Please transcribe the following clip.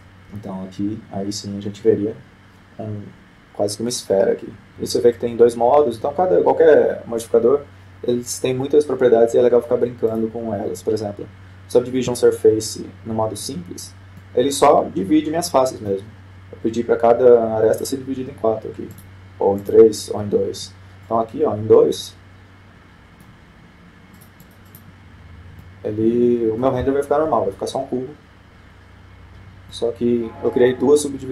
Então aqui, aí sim a gente veria quase que uma esfera aqui. E você vê que tem 2 modos, então qualquer modificador, eles têm muitas propriedades e é legal ficar brincando com elas. Por exemplo, Subdivision Surface no modo simples, ele só divide minhas faces mesmo. Eu pedi para cada aresta ser dividida em 4 aqui, ou em 3, ou em 2. Então aqui, ó, em 2, o meu render vai ficar normal, vai ficar só um cubo. Só que eu criei 2 subdivisões.